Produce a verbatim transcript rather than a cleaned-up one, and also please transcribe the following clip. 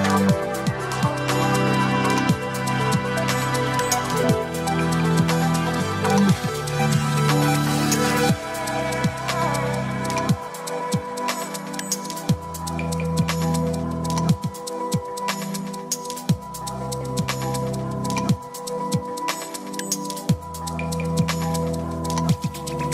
(no speech)